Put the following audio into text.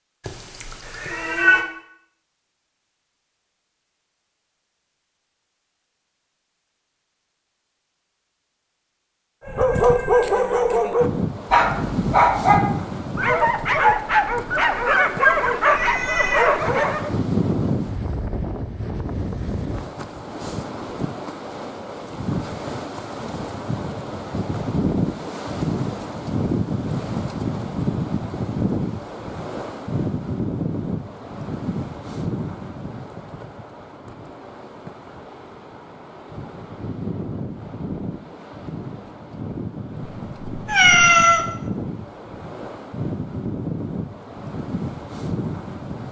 (no speech)